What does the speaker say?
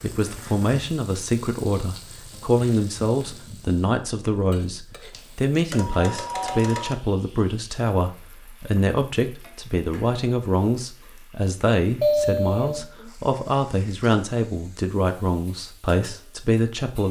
It was the formation of a secret order, calling themselves the Knights of the Rose, their meeting place to be the chapel of the Brutus Tower, and their object to be the righting of wrongs, as they, said Miles, of Arthur his Round Table did right wrongs, place to be the chapel of